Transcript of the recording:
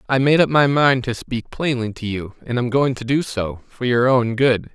I made up my mind to speak plainly to you, and I'm going to do so, for your own good.